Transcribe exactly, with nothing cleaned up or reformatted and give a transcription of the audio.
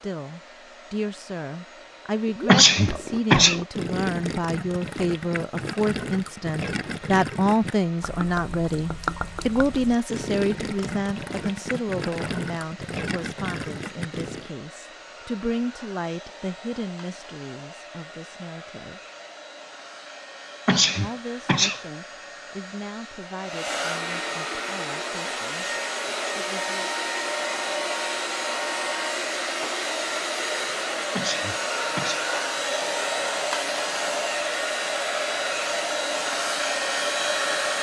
Still, dear sir, I regret exceedingly to learn by your favor a fourth instant that all things are not ready. It will be necessary to present a considerable amount of correspondence in this case to bring to light the hidden mysteries of this narrative. All this, I think, is now provided for in entire person. It was